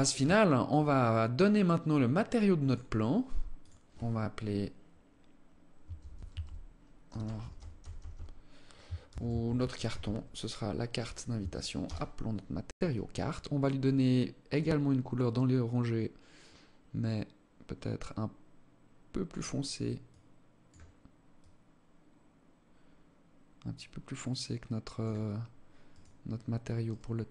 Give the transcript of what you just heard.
Phase finale, on va donner maintenant le matériau de notre plan. On va appeler ou notre carton, ce sera la carte d'invitation. Appelons notre matériau carte. On va lui donner également une couleur dans les orangés, mais peut-être un peu plus foncé. Un petit peu plus foncé que notre matériau pour le